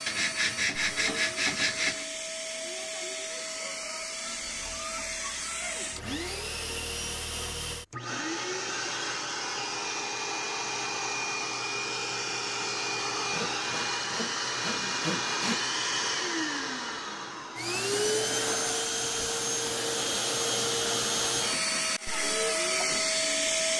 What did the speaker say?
(no speech)